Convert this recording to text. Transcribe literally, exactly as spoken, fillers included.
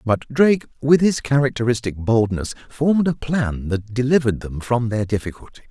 But Drake, with his characteristic boldness, formed a plan that delivered them from their difficulty.